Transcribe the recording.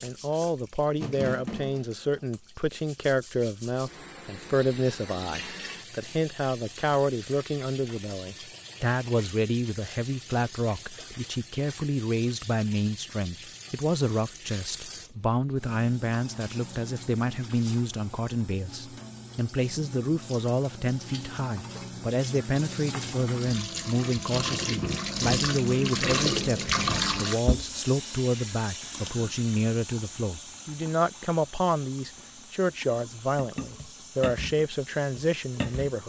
and all the party there obtains a certain twitching character of mouth and furtiveness of eye, that hint how the coward is lurking under the belly. Tad was ready with a heavy flat rock, which he carefully raised by main strength. It was a rough chest, bound with iron bands that looked as if they might have been used on cotton bales. In places the roof was all of 10 feet high, but as they penetrated further in, moving cautiously, lighting the way with every step, the walls sloped toward the back, approaching nearer to the floor. You do not come upon these churchyards violently. There are shapes of transition in the neighborhood.